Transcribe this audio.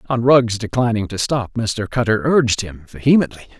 On Ruggs declining to stop, Mr. Cutter urged him vehemently